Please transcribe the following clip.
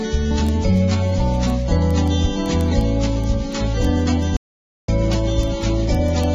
(no speech)